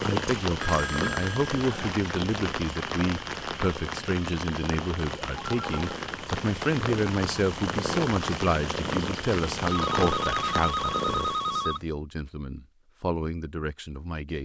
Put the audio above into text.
I beg your pardon. I hope you will forgive the liberty that we, perfect strangers in the neighborhood, are taking, but my friend here and myself would be so much obliged if you would tell us how you caught that trout up there," said the old gentleman, following the direction of my gaze.